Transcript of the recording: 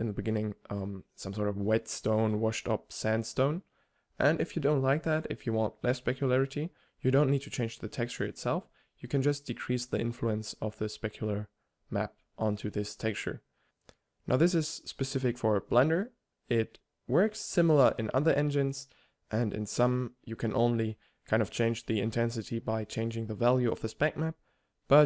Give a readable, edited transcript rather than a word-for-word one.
in the beginning some sort of whetstone, washed up sandstone. And if you don't like that, if you want less specularity, you don't need to change the texture itself. You can just decrease the influence of the specular map onto this texture. Now this is specific for Blender. It works similar in other engines, and in some you can only kind of change the intensity by changing the value of the spec map. But